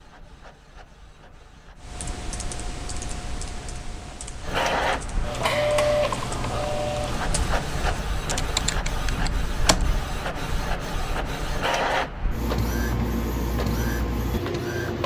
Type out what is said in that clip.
(no speech)